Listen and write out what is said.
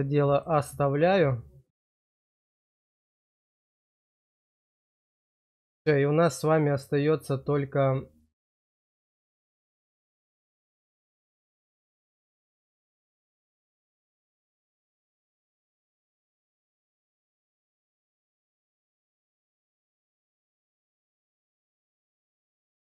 дело оставляю. Все, и у нас с вами остается только